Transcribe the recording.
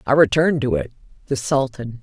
I returned to it. The Sultan.